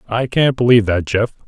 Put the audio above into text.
I can't believe that, Jeff.